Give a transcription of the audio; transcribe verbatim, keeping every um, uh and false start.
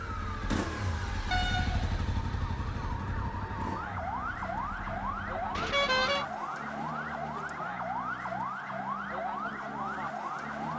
(no speech)